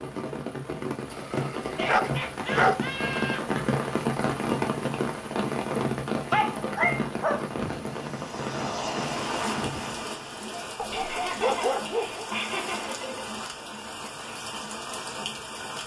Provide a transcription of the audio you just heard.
(no speech)